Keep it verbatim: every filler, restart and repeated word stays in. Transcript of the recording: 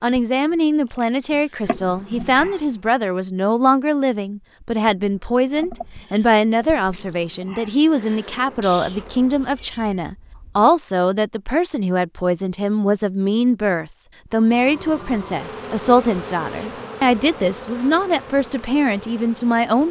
On examining the planetary crystal, he found that his brother was no longer living, but had been poisoned, and by another observation that he was in the capital of the kingdom of China. Also that the person who had poisoned him was of mean birth, though married to a princess, a sultan's daughter. I did this was not at first apparent even to my own